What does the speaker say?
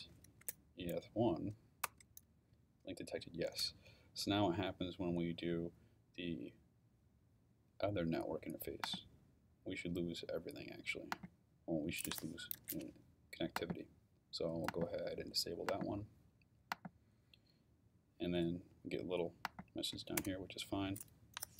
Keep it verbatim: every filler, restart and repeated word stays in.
E T H one, link detected, yes. So now what happens when we do the other network interface? We should lose everything actually. Well, we should just lose you know, connectivity. So we'll go ahead and disable that one. And then get a little message down here, which is fine.